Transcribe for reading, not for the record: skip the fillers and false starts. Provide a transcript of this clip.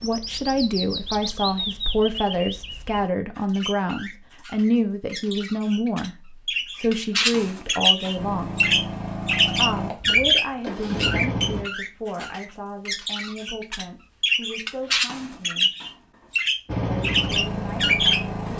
What should I do if I saw his poor feathers scattered on the ground, and knew that he was no more? So she grieved all day long. Ah, would I had been 20 years before I saw this amiable prince, who was so kind to me. Very cold night.